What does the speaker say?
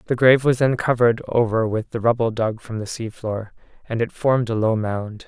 The grave was then covered over with the rubble dug from the seafloor, and it formed a low mound.